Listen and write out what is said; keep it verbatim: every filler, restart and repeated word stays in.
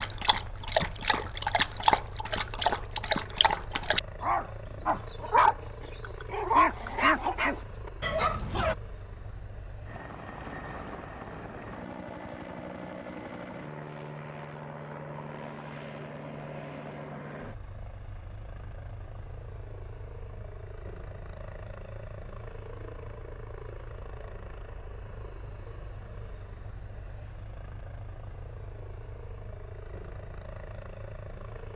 (no speech)